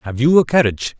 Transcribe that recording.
Have you a carriage?